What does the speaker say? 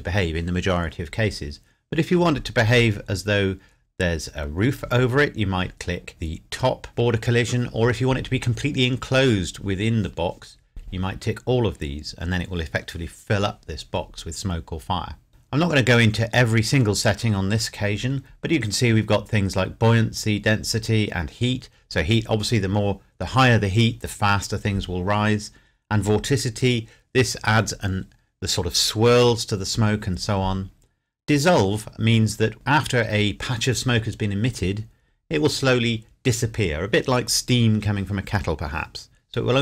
behave in the majority of cases. But if you want it to behave as though there's a roof over it, you might click the top border collision, or if you want it to be completely enclosed within the box, you might tick all of these, and then it will effectively fill up this box with smoke or fire. I'm not going to go into every single setting on this occasion, but you can see we've got things like buoyancy, density, and heat. So heat, obviously the higher the heat, the faster things will rise. And vorticity, this adds the sort of swirls to the smoke and so on. Dissolve means that after a patch of smoke has been emitted, it will slowly disappear, a bit like steam coming from a kettle perhaps. So it will